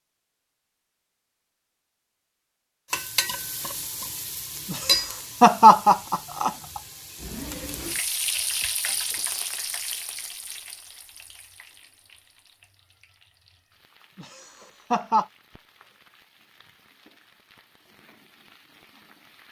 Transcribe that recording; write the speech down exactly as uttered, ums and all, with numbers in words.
Ha ha!